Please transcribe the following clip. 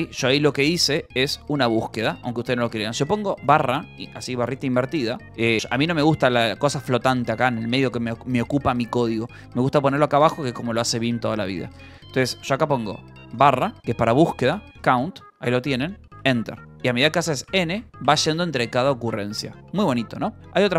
Yo ahí lo que hice es una búsqueda, aunque ustedes no lo crean. Yo pongo barra, así barrita invertida. A mí no me gusta la cosa flotante acá en el medio que me ocupa mi código. Me gusta ponerlo acá abajo, que es como lo hace Vim toda la vida. Entonces yo acá pongo barra, que es para búsqueda, count, ahí lo tienen, enter. Y a medida que haces n, va yendo entre cada ocurrencia. Muy bonito, ¿no? Hay otra